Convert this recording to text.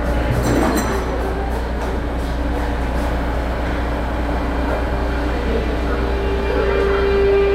(no speech)